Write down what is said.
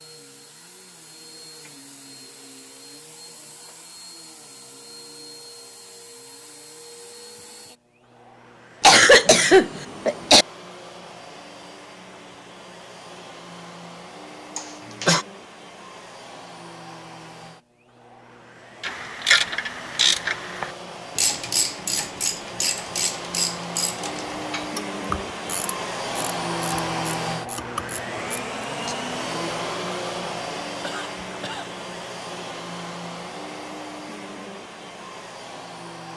(no speech)